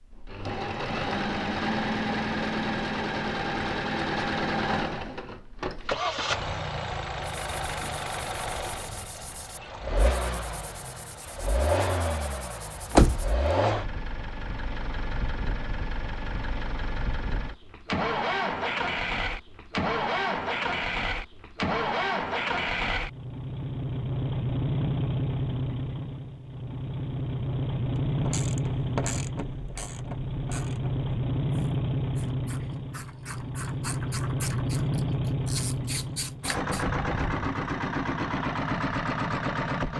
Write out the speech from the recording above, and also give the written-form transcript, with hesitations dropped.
(no speech)